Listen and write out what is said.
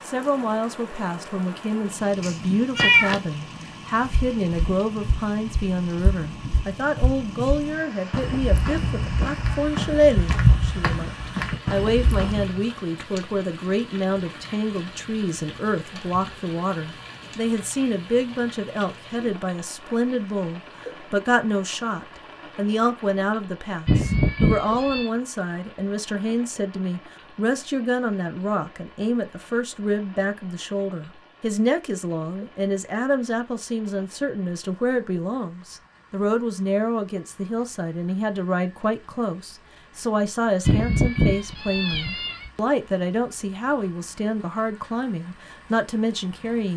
Several miles were passed when we came in sight of a beautiful cabin, half hidden in a grove of pines beyond the river. "I thought old Golier had hit me a biff with a blackthorn shillelagh," she remarked. I waved my hand weakly toward where the great mound of tangled trees and earth blocked the water. They had seen a big bunch of elk headed by a splendid bull, but got no shot, and the elk went out of the pass. We were all on one side, and Mr. Haynes said to me, "Rest your gun on that rock and aim at the first rib back of the shoulder. His neck is long, and his Adam's apple seems uncertain as to where it belongs." The road was narrow against the hillside, and he had to ride quite close, so I saw his handsome face plainly. Light that I don't see how he will stand the hard climbing, not to mention carrying